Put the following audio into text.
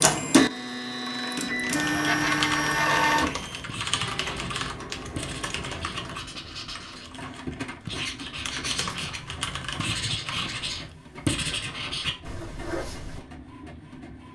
(no speech)